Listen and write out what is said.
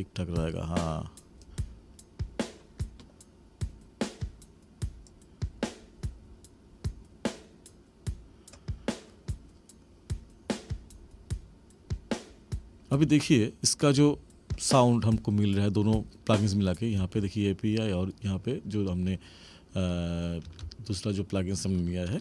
ठीक ठाक रहेगा। हाँ अभी देखिए इसका जो साउंड हमको मिल रहा है दोनों प्लगइन्स मिला के, यहाँ पे देखिए API और यहाँ पे जो हमने दूसरा जो प्लगइन्स हमने लिया है